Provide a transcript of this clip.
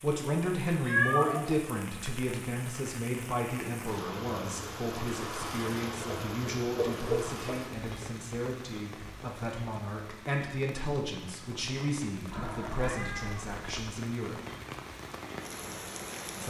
What rendered Henry more indifferent to the advances made by the Emperor was both his experience of the usual duplicity and insincerity of that monarch, and the intelligence which he received of the present transactions in Europe.